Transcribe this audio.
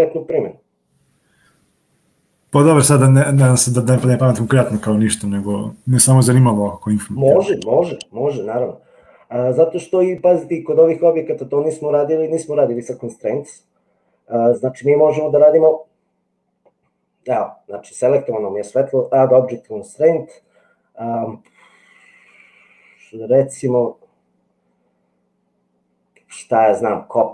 primjenu. Pa dobro, sad nadam se da ne pamet konkretno kao ništa, nego ne samo zanimalo ako informativno. Može, naravno. Zato što i, pazite, kod ovih objekata to nismo radili sa constraints. Znači, mi možemo da radimo, evo, znači, selektovano mi je svetlo, add object constraint, recimo, šta ja znam, copy